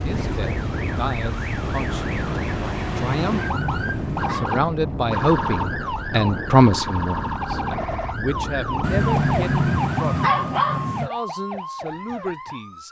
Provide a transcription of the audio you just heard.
His faith died functionally by triumph, surrounded by hoping and promising ones, which have never kept from 1,000 salubrities